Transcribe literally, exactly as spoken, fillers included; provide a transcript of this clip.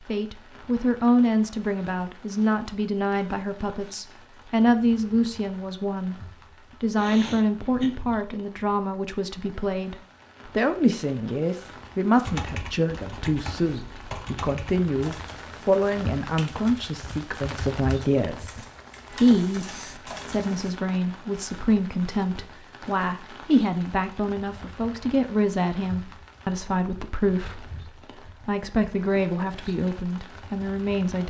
Fate, with her own ends to bring about, is not to be denied by her puppets, and of these Lucian was one, designed for an important part in the drama which was to be played. "The only thing is, we mustn't have children too soon," he continued, following an unconscious sequence of ideas. "He," said Missus Vrain, with supreme contempt, "why, he hadn't backbone enough for folks to get riz at him." Satisfied with the proof, "I expect the grave will have to be opened, and the remains identified."